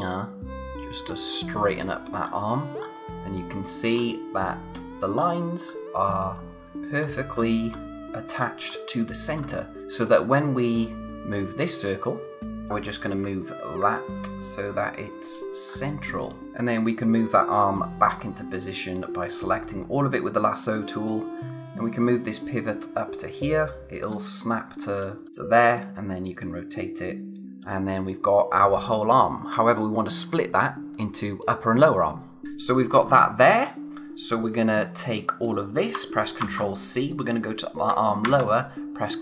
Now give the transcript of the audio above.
just to straighten up that arm, and you can see that the lines are perfectly attached to the center, so that when we move this circle, we're just going to move that so that it's central, and then we can move that arm back into position by selecting all of it with the lasso tool, and we can move this pivot up to here. It'll snap to there, and then you can rotate it, and then we've got our whole arm. However, we want to split that into upper and lower arm. So we've got that there. So we're going to take all of this, press Ctrl C, we're going to go to our arm lower, press